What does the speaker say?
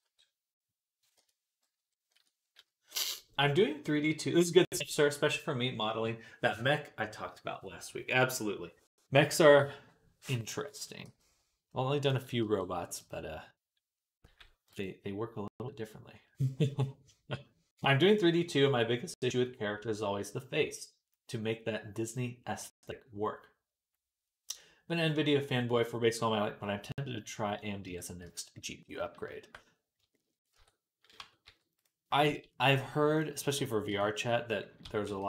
I'm doing 3D too. This is good stuff, sir, especially for me modeling. That mech I talked about last week. Absolutely. Mechs are interesting. I've only done a few robots, but they work a little bit differently. I'm doing 3D too, and my biggest issue with characters is always the face, to make that Disney aesthetic work. I've been an NVIDIA fanboy for basically all my life, but I'm tempted to try AMD as the next GPU upgrade. I've heard, especially for VR chat, that there's a lot